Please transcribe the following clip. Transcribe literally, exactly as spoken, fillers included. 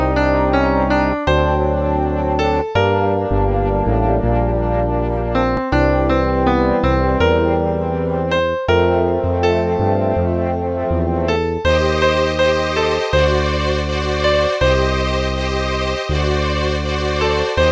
(no speech)